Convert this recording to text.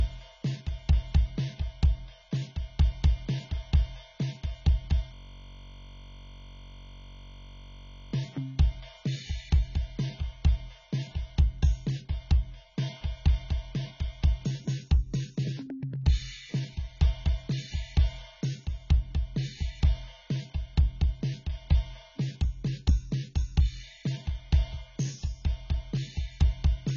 (no speech)